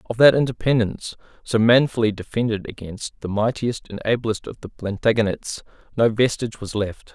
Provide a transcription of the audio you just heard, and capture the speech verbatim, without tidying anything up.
of that independence so manfully defended against the mightiest and ablest of the Plantagenets, no vestige was left.